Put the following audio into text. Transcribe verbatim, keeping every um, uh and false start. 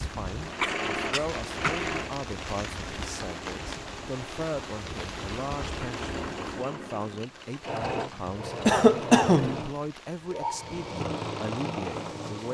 spine, as well as all the other parts of his subjects, conferred on him a large pension of one thousand eight hundred pounds and employed every expedient to alleviate the